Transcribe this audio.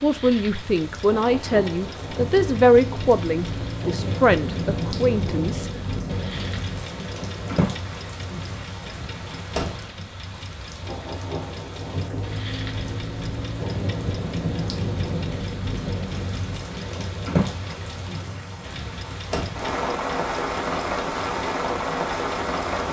What will you think when I tell you that this very Quadling, this friend, acquaintance